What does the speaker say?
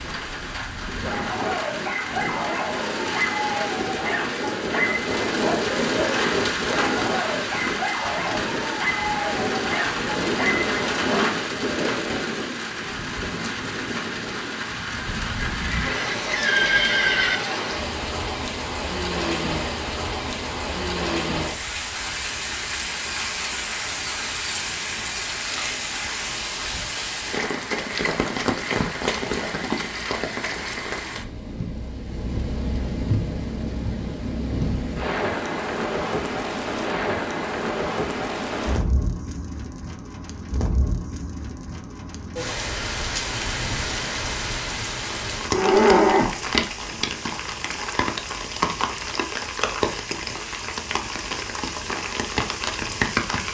(no speech)